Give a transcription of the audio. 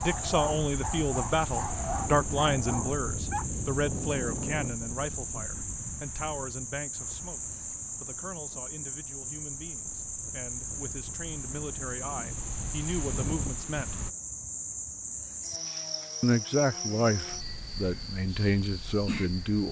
Dick saw only the field of battle, dark lines and blurs, the red flare of cannon and rifle fire, and towers and banks of smoke. But the colonel saw individual human beings, and, with his trained military eye, he knew what the movements meant. An exact life that maintains itself in due